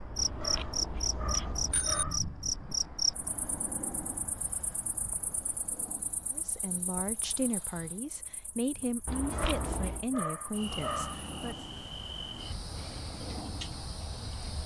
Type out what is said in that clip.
And large dinner parties made him unfit for any acquaintance, but